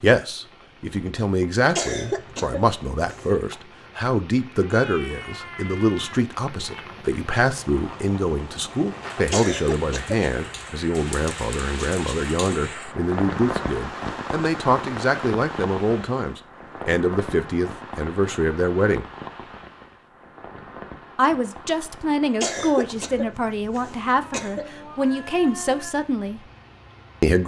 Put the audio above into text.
Yes, if you can tell me exactly, for I must know that first, how deep the gutter is in the little street opposite that you pass through in going to school. They held each other by the hand, as the old grandfather and grandmother yonder in the new booth did, and they talked exactly like them of old times, and of the 50th anniversary of their wedding. I was just planning a gorgeous dinner party I want to have for her when you came so suddenly.